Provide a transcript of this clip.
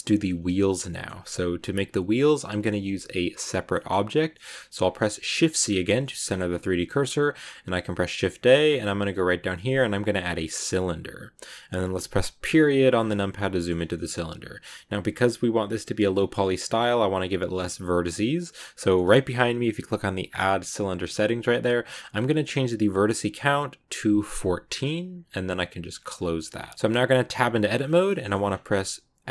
do the wheels now. So to make the wheels, I'm going to use a separate object. So I'll press Shift-C again to center the 3D cursor, and I can press Shift-A, and I'm going to go right down here, and I'm going to add a cylinder. And then let's press period on the numpad to zoom into the cylinder. Now, because we want this to be a low poly style, I want to give it less vertices. So right behind me, if you click on the Add Cylinder settings right there, I'm going to change the vertice count to 14, and then I can just close that. So I'm now going to tab into edit mode, and I want to press